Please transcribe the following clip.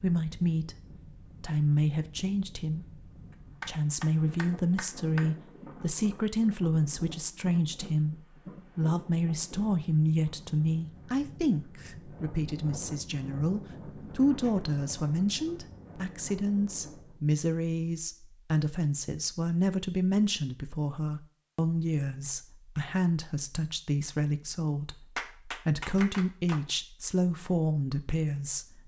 We might meet. Time may have changed him. Chance may reveal the mystery, the secret influence which estranged him. Love may restore him yet to me." "I think," repeated Mrs. General, "2 daughters were mentioned. Accidents, miseries, and offences were never to be mentioned before her. Long years, a hand has touched these relics old, and coating each slow formed appears.